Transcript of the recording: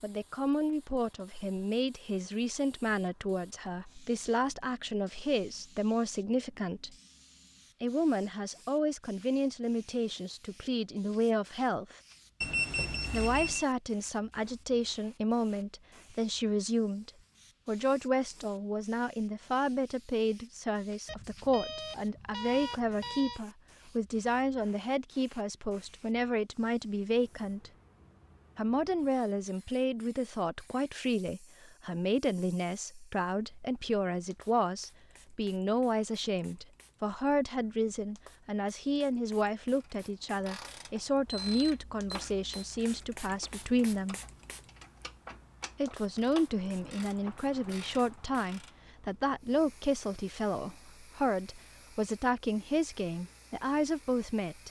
but the common report of him made his recent manner towards her, this last action of his, the more significant. A woman has always convenient limitations to plead in the way of health. The wife sat in some agitation a moment, then she resumed. For George Westall was now in the far better paid service of the court, and a very clever keeper, with designs on the head keeper's post whenever it might be vacant. Her modern realism played with the thought quite freely, her maidenliness, proud and pure as it was, being nowise ashamed. For Hurd had risen, and as he and his wife looked at each other, a sort of mute conversation seemed to pass between them. It was known to him in an incredibly short time that low Kisselty fellow, Hurd, was attacking his game. The eyes of both met,